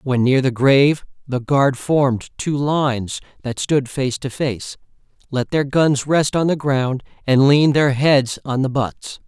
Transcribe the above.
When near the grave, the guard formed 2 lines that stood face to face, let their guns rest on the ground, and leaned their heads on the butts.